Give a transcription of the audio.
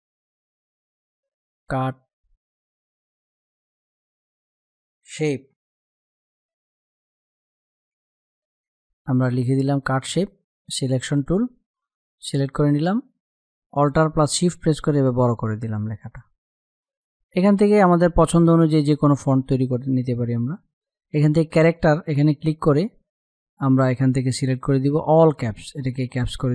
cut, shape আমরা লিখে দিলাম কাট শেপ সিলেকশন টুল সিলেক্ট করে নিলাম অল্টার প্লাস শিফট প্রেস করে এভাবে বড় করে দিলাম লেখাটা এখান থেকে আমাদের পছন্দ অনুযায়ী যে কোনো ফন্ট তৈরি করে নিতে পারি আমরা এখান থেকে ক্যারেক্টার এখানে ক্লিক করে আমরা এখান থেকে সিলেক্ট করে দিব অল ক্যাপস এটাকে ক্যাপস করে